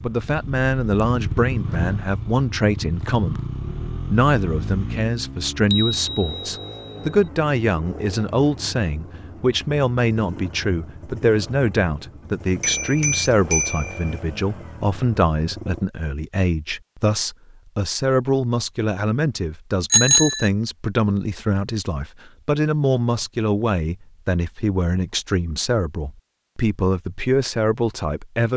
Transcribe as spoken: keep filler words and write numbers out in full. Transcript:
But the fat man and the large-brained man have one trait in common. Neither of them cares for strenuous sports. The good die young is an old saying which may or may not be true, but there is no doubt that the extreme cerebral type of individual often dies at an early age. Thus, a cerebral muscular alimentive does mental things predominantly throughout his life, but in a more muscular way than if he were an extreme cerebral. People of the pure cerebral type ever